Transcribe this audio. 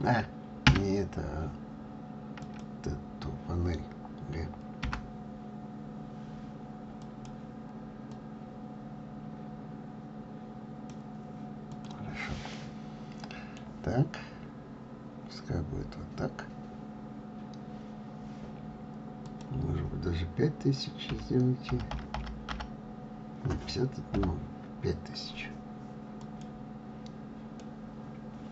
Не это панель. Хорошо. Так. Пускай будет вот так. Может быть, даже 5000 сделайте. 50, ну, 5000.